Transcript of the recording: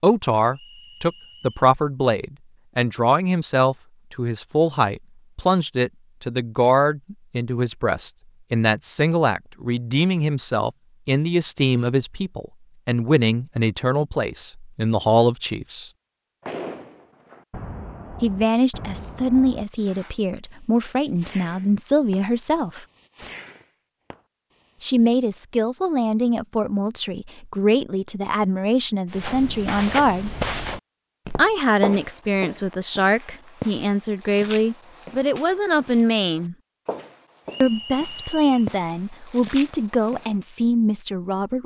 Otar took the proffered blade, and drawing himself to his full height, plunged it to the guard into his breast, in that single act redeeming himself in the esteem of his people, and winning an eternal place in the Hall of Chiefs. He vanished as suddenly as he had appeared, more frightened now than Sylvia herself. She made a skillful landing at Fort Moultrie, greatly to the admiration of the sentry on guard. "I had an experience with a shark," he answered gravely, "but it wasn't up in Maine." "Your best plan, then, will be to go and see Mr. Robert